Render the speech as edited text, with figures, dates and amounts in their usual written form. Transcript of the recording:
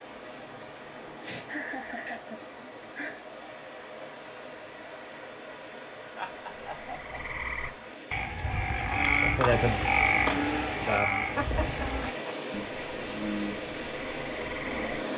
What happened? Stop.